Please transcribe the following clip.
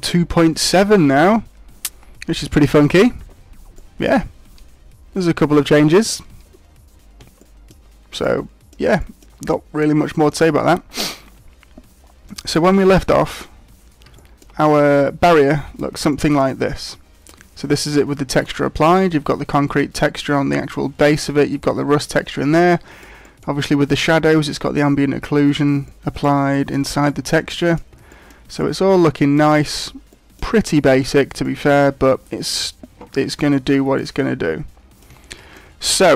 2.7 now, which is pretty funky. Yeah, there's a couple of changes. So yeah, not really much more to say about that. So when we left off, our barrier looks something like this. So this is it with the texture applied. You've got the concrete texture on the actual base of it. You've got the rust texture in there. Obviously with the shadows, it's got the ambient occlusion applied inside the texture. So it's all looking nice, pretty basic to be fair, but it's going to do what it's going to do. So